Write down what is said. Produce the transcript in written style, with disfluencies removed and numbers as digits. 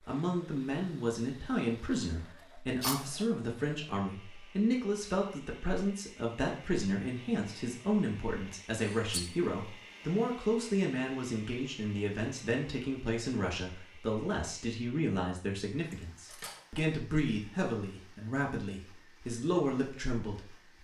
Among the men was an Italian prisoner, an officer of the French army, and Nicholas felt that the presence of that prisoner enhanced his own importance as a Russian hero. The more closely a man was engaged in the events then taking place in Russia, the less did he realize their significance. He began to breathe heavily and rapidly. His lower lip trembled.